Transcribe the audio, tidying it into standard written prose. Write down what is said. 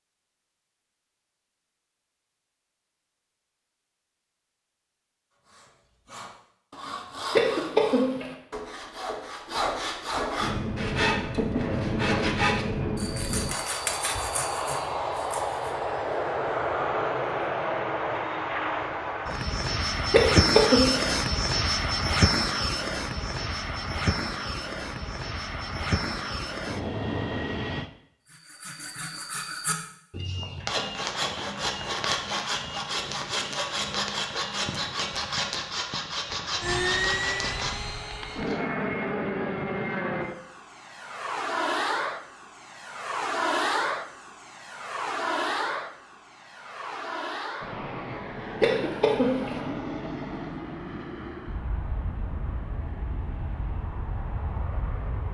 (no speech)